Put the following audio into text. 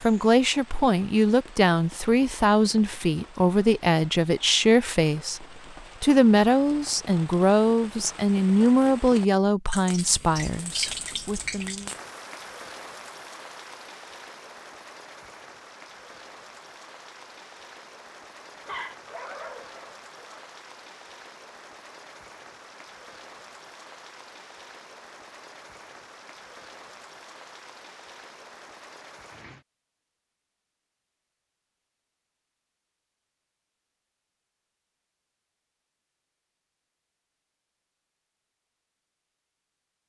From Glacier Point, you look down 3,000 feet over the edge of its sheer face to the meadows and groves and innumerable yellow pine spires with the